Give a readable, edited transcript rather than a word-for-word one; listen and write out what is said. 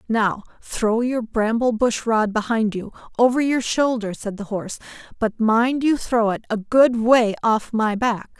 Now, throw your bramble bush rod behind you, over your shoulder, said the horse, but mind you throw it a good way off my back.